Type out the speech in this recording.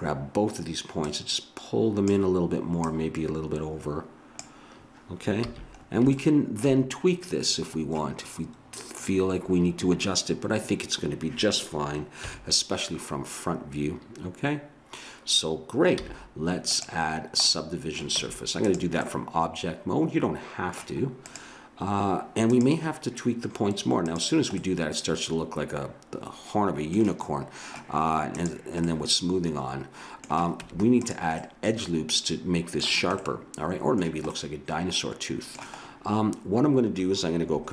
grab both of these points and just pull them in a little bit more, maybe a little bit over. Okay? And we can then tweak this if we want, if we feel like we need to adjust it, but I think it's going to be just fine, especially from front view. Okay? So great. Let's add subdivision surface. I'm going to do that from object mode. You don't have to. And we may have to tweak the points more. Now, as soon as we do that, it starts to look like the horn of a unicorn, and then with smoothing on. We need to add edge loops to make this sharper, all right? Or maybe it looks like a dinosaur tooth. What I'm going to do is I'm going to go